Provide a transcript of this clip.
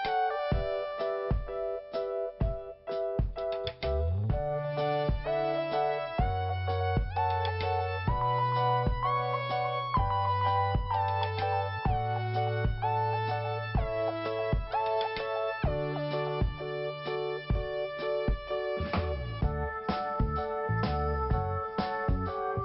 (no speech)